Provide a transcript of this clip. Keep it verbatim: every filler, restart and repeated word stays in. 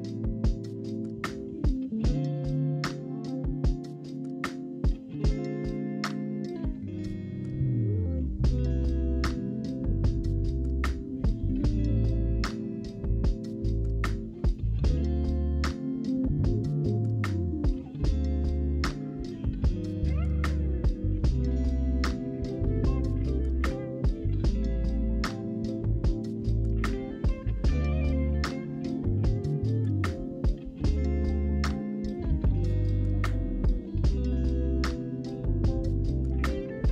(no speech)